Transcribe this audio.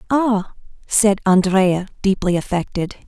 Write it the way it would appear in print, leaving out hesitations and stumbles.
"Ah," said Andrea, deeply affected.